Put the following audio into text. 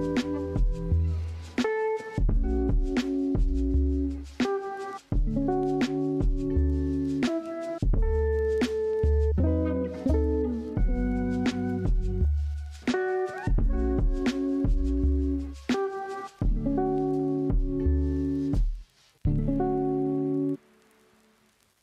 (no speech)